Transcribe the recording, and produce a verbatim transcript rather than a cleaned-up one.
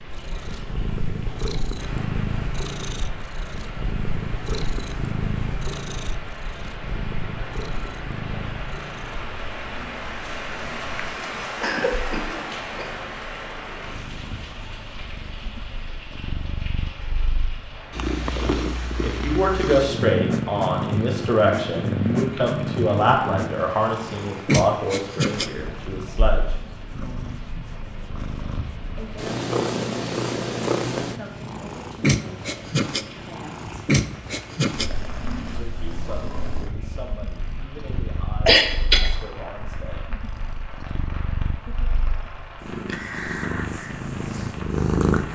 If you were to go straight on in this direction, you would come to a Laplander harnessing with Claude horse reindeer to his sledge. Okay. Something over two hundred pounds. So he's someone. He's somebody, even in the eyes of Mister Lonsdale.